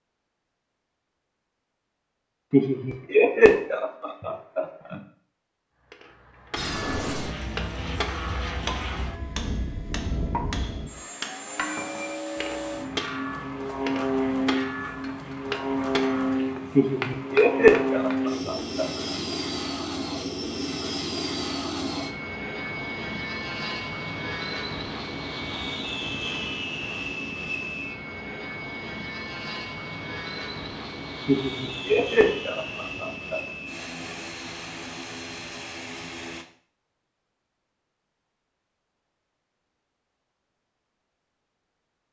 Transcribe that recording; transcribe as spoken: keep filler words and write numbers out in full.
(no speech)